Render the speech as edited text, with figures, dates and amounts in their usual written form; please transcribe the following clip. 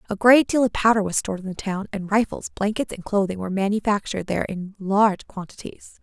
A great deal of powder was stored in the town, and rifles, blankets, and clothing were manufactured there in large quantities.